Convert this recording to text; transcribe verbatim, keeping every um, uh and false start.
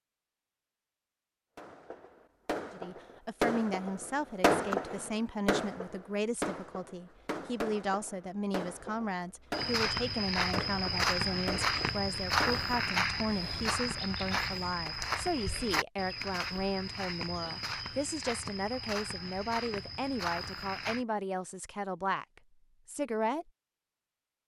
Affirming that himself had escaped the same punishment with the greatest difficulty. He believed also that many of his comrades, who were taken in that encounter by those Indians, were as their crew captain torn in pieces and burnt alive. So you see, Eric Blount rammed home the moral. This is just another case of nobody with any right to call anybody else's kettle black. Cigarette?